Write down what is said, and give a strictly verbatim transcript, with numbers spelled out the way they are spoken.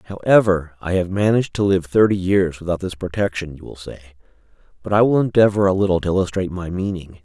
However, I have managed to live thirty years without this protection, you will say. But I will endeavor a little to illustrate my meaning.